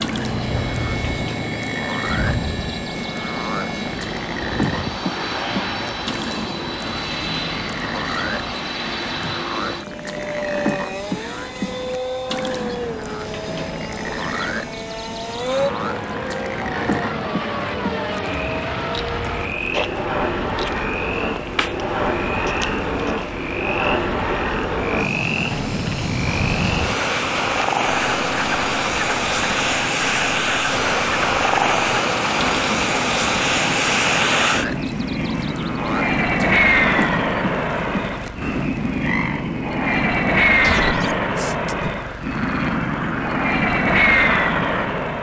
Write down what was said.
(no speech)